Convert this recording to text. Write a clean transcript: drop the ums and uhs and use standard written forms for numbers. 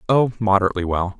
Oh, moderately well.